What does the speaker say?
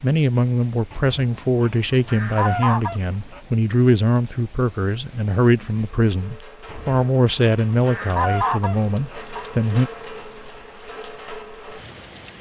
Many among them were pressing forward to shake him by the hand again, when he drew his arm through Perker's and hurried from the prison, far more sad and melancholy for the moment than